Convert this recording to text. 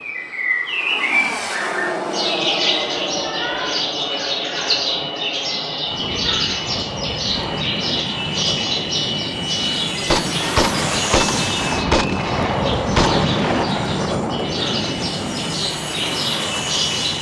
(no speech)